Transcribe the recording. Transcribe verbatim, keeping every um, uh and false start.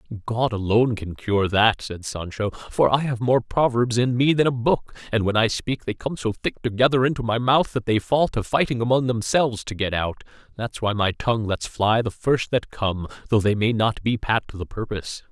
"God alone can cure that," said Sancho, "for I have more proverbs in me than a book, and when I speak they come so thick together into my mouth that they fall to fighting among themselves to get out. That's why my tongue lets fly the first that come, though they may not be pat to the purpose."